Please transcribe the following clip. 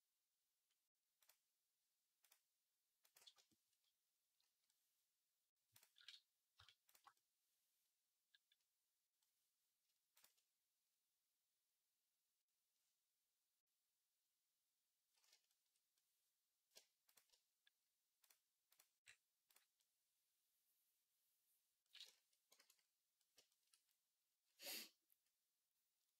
(no speech)